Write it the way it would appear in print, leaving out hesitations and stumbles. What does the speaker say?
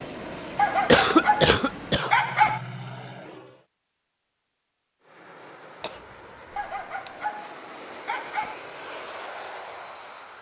(no speech)